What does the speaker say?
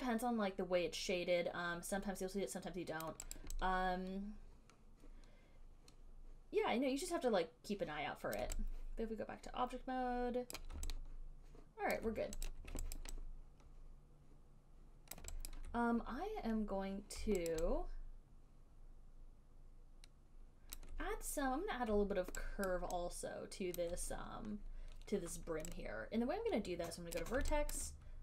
depends on like the way it's shaded. Sometimes you'll see it, sometimes you don't. Yeah, I know, you just have to like keep an eye out for it. But if we go back to object mode, all right, we're good. I am going to add I'm gonna add a little bit of curve also to this brim here. And the way I'm gonna do that is I'm gonna go to vertex,